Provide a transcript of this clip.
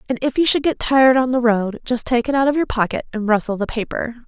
And if you should get tired on the road, just take it out of your pocket and rustle the paper.